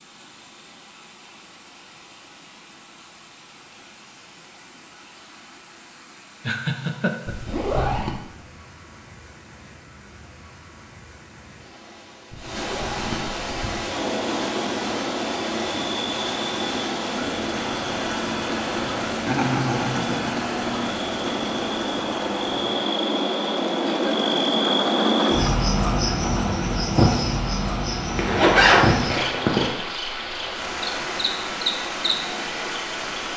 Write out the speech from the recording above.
(no speech)